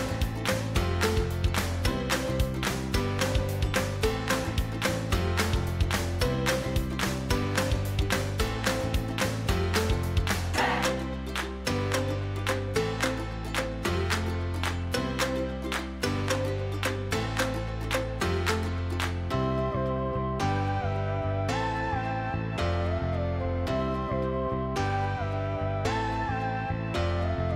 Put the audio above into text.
(no speech)